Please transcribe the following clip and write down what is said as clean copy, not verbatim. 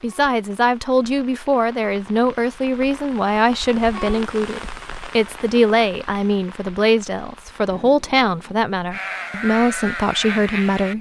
Besides, as I've told you before, there is no earthly reason why I should have been included. It's the delay, I mean, for the Blaisdells, for the whole town, for that matter. Millicent thought she heard him mutter,